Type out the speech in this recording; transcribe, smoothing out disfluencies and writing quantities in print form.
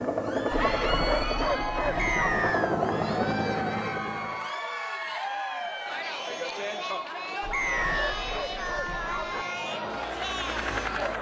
Make a gentle.